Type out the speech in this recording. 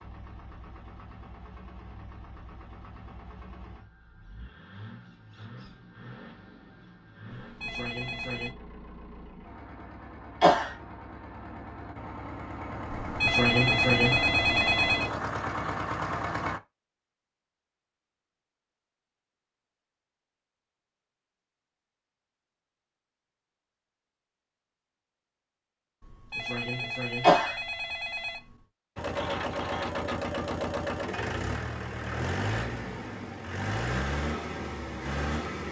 It's raining. It's raining. It's raining.